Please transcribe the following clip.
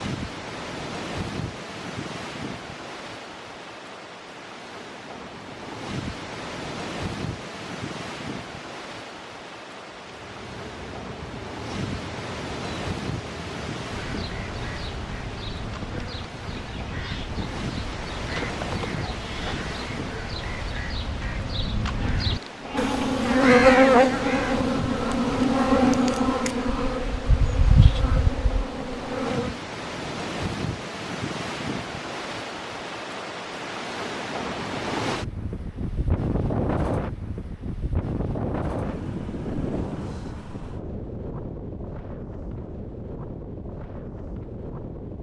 (no speech)